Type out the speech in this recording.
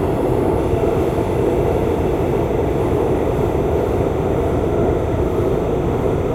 (no speech)